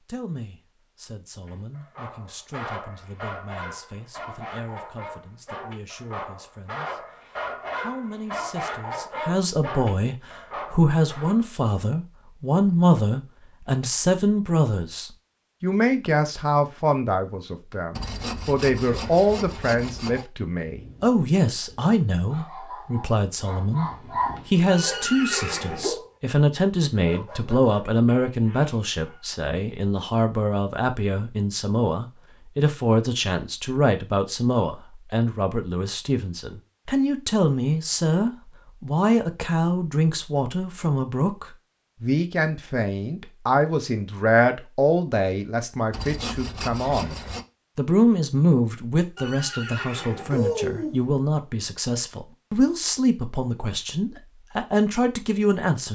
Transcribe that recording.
"Tell me," said Solomon, looking straight up into the big man's face with an air of confidence that reassured his friends, "how many sisters has a boy who has one father, one mother, and 7 brothers?" You may guess how fond I was of them, for they were all the friends left to me. "Oh yes, I know," replied Solomon. "He has 2 sisters. If an attempt is made to blow up an American battleship, say, in the harbor of Apia in Samoa, it affords a chance to write about Samoa and Robert Louis Stevenson." "Can you tell me, sir, why a cow drinks water from a brook?" Weak and faint, I was in dread all day lest my fit should come on. "The broom is moved with the rest of the household furniture. You will not be successful." "We'll sleep upon the question, and try to give you an answer.